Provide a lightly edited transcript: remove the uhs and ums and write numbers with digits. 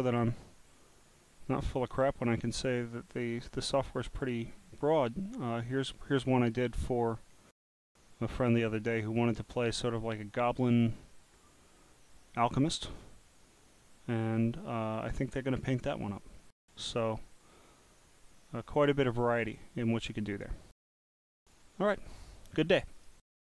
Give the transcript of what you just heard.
that I'm not full of crap when I can say that the software is pretty broad. Here's one I did for a friend the other day who wanted to play sort of like a goblin alchemist, and I think they're going to paint that one up. So quite a bit of variety in what you can do there. Alright, good day.